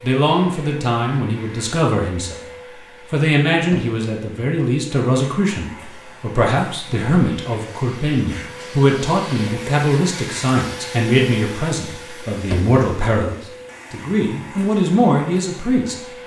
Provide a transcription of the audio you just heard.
They longed for the time when he would discover himself, for they imagined he was at the very least a Rosicrucian, or perhaps the hermit of Courpegna, who had taught me the cabalistic science and made me a present of the immortal Parallels. Degree, and what is more, he is a priest.